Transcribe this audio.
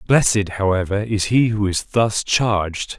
Blessed, however, is he who is thus charged.